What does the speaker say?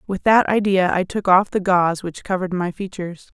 With that idea, I took off the gauze which covered my features.